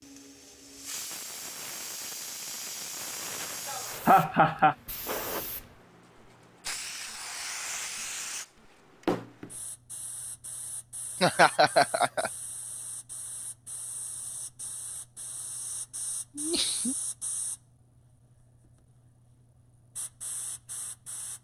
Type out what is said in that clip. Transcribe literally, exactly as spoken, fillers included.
Ha ha ha.